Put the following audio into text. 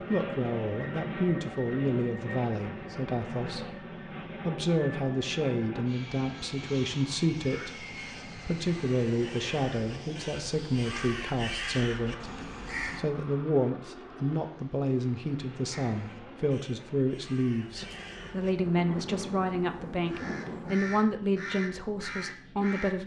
Look, Raoul, at that beautiful lily of the valley, said Athos. Observe how the shade and the damp situation suit it, particularly the shadow which that sycamore tree casts over it, so that the warmth, and not the blazing heat of the sun, filters through its leaves. The leading man was just riding up the bank, and the one that led Jim's horse was on the bit of